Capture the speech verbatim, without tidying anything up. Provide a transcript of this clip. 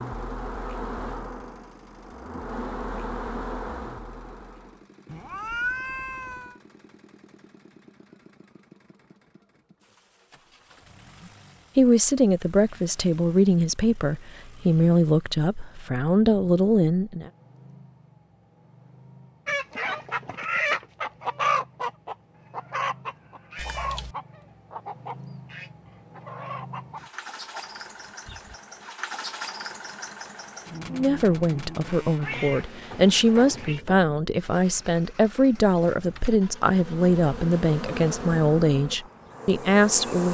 He was sitting at the breakfast table reading his paper. He merely looked up, frowned a little in and never went of her own accord, and she must be found if I spend every dollar of the pittance I have laid up in the bank against my old age. She asked